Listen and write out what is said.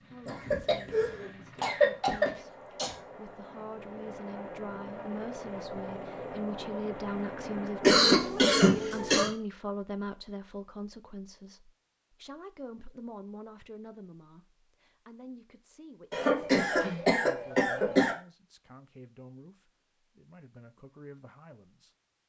How easily silence gets replaced with the hard reasoning, dry, merciless way in which he laid down axioms of truth and serenely followed them out to their full consequences. Shall I go and put them on one after another, Mamma? And then you could see which... Careful, Fred. It has its concave dome roof. It might have been a cookery of the Highlands.